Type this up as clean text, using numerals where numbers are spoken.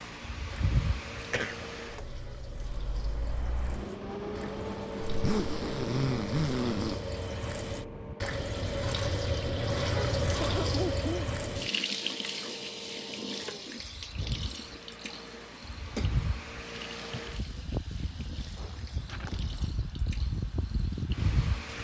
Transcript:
(no speech)